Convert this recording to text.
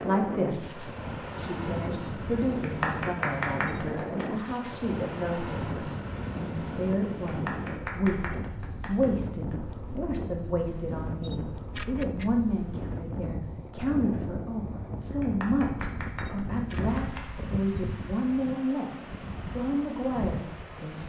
Like this, she finished, producing from somewhere on her person a half sheet of notepaper. And there it was, wasted, worse than wasted on me. See that one man counted there, counted for, so much. For at last, there was just one man left, John McGuire.